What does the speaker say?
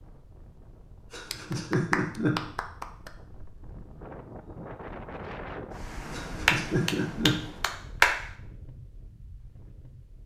(no speech)